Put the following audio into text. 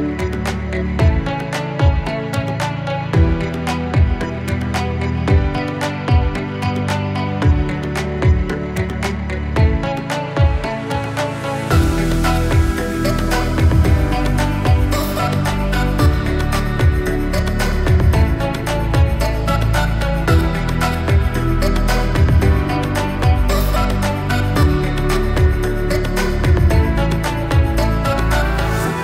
(no speech)